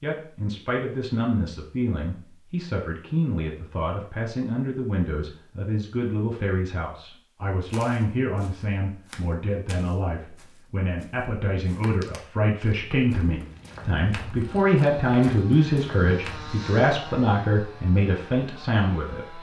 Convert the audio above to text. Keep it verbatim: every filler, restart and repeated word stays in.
Yet, in spite of this numbness of feeling, he suffered keenly at the thought of passing under the windows of his good little fairy's house. I was lying here on the sand, more dead than alive, when an appetizing odor of fried fish came to me. Time. Before he had time to lose his courage, he grasped the knocker and made a faint sound with it.